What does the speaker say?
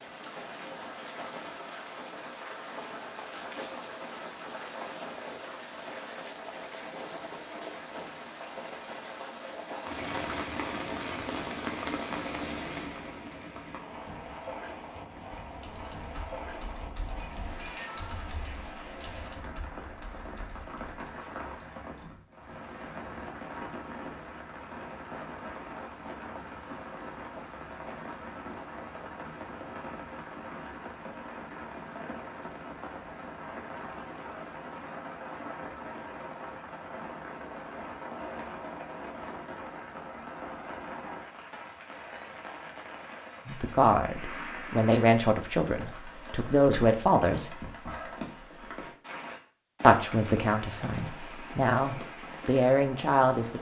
The guard, when they ran short of children, took those who had fathers. Such was the countersign. Now, the erring child is the